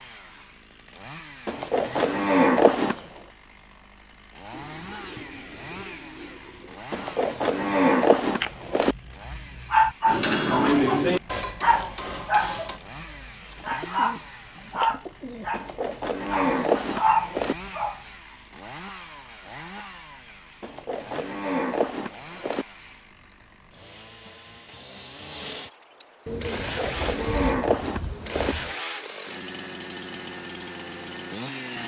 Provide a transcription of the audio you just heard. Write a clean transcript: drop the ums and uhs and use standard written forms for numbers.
(no speech)